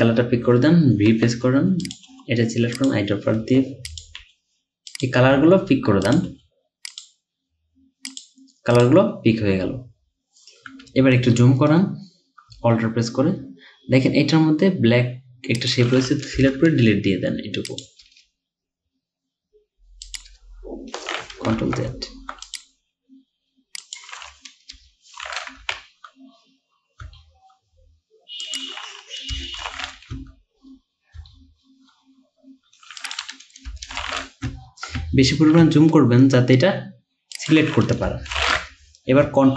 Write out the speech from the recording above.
কালারটা পিক করে দেন, V press করুন, এটা সিলেক্ট করুন, আইড্রপার দিয়ে এই কালারগুলো পিক করে দেন। কালারগুলো পিক হয়ে গেল। এবার একটু জুম করান, অল্টার প্রেস করে দেখেন এটার মধ্যে ব্ল্যাক একটা শেপ রয়েছে, সিলেক্ট করে ডিলিট দিয়ে দেন এটুকু, কন্ট্রোল জেড। বেশি পরিমাণ জুম করবেন যাতে এটা সিলেক্ট করতে পারেন। এবার